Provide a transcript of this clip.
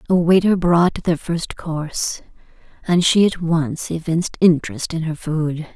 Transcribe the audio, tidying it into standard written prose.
A waiter brought their first course, and she at once evinced interest in her food.